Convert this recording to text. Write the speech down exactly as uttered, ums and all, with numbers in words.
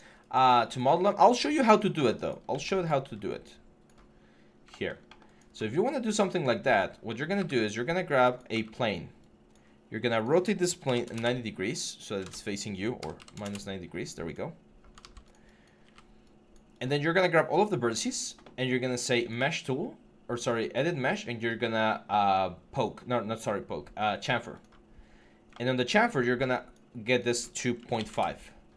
uh, to model them. I'll show you how to do it, though. I'll show you how to do it here. So if you want to do something like that, what you're going to do is you're going to grab a plane. You're going to rotate this plane ninety degrees so that it's facing you, or minus ninety degrees. There we go. And then you're going to grab all of the vertices, and you're going to say mesh tool, or sorry, edit mesh, and you're going to uh, poke. No, not sorry, poke. Uh, chamfer. And on the chamfer, you're going to get this two point five.